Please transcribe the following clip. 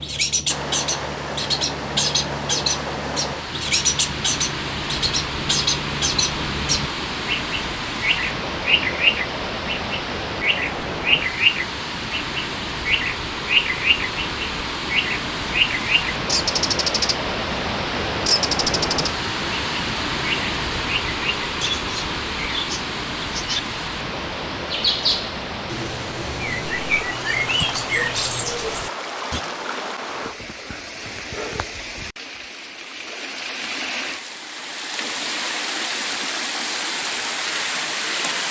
(no speech)